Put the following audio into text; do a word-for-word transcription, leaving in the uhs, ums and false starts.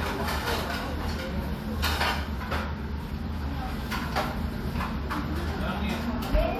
(no speech)